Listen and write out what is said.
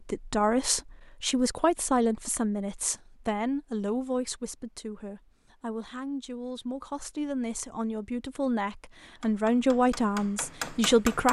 Doris. She was quite silent for some minutes. Then a low voice whispered to her, "I will hang jewels more costly than this on your beautiful neck and round your white arms. You shall be crowned